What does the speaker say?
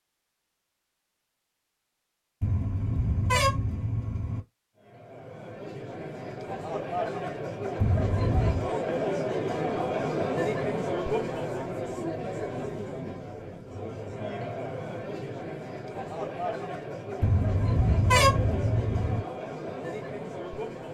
(no speech)